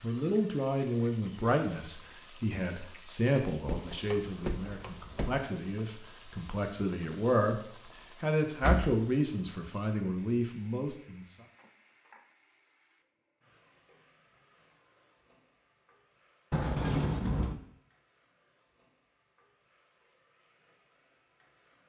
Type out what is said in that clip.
For little dry New England brightness he had sampled all the shades of the American complexity, if complexity it were, had its actual reasons for finding relief most inside.